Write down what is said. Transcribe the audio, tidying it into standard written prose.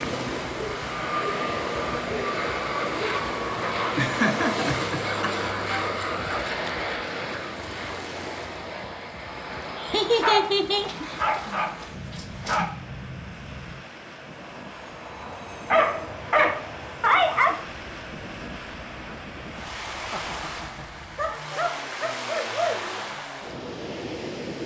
(no speech)